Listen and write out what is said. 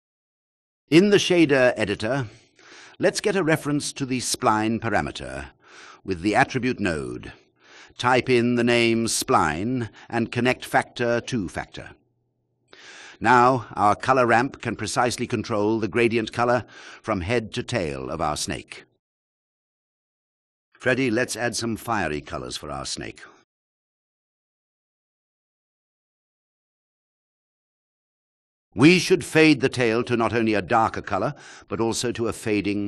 In the shader editor, let's get a reference to the spline parameter with the attribute node. Type in the name spline and connect factor to factor. Now our color ramp can precisely control the gradient color from head to tail of our snake. Freddy, let's add some fiery colors for our snake. We should fade the tail to not only a darker color, but also to a fading